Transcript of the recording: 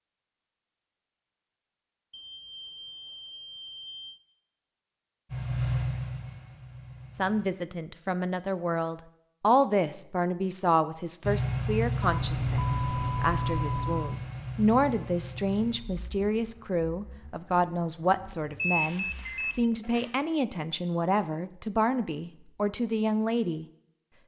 Some visitant from another world. All this Barnaby saw with his first clear consciousness after his swoon. Nor did this strange, mysterious crew of God knows what sort of men seem to pay any attention whatever to Barnaby or to the young lady.